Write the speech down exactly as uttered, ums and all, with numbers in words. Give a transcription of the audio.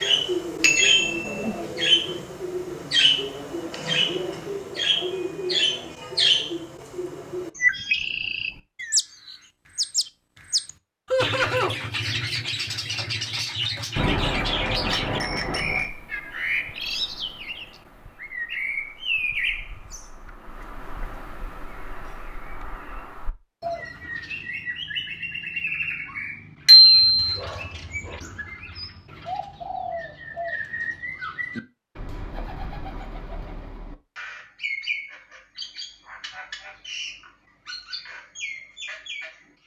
(no speech)